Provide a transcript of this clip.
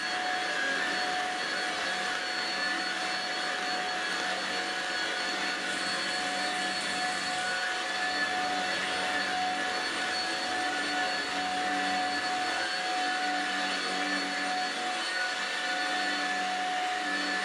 (no speech)